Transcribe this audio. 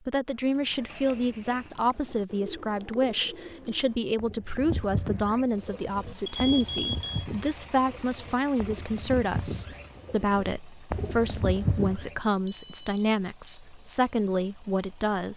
but that the dreamer should feel the exact opposite of the ascribed wish, and should be able to prove to us the dominance of the opposite tendency. This fact must finally disconcert us about it. Firstly, whence it comes, its dynamics. Secondly, what it does.